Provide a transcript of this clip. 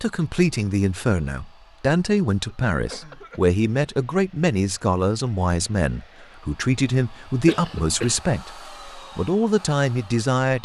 After completing the Inferno, Dante went to Paris, where he met a great many scholars and wise men, who treated him with the utmost respect. But all the time he desired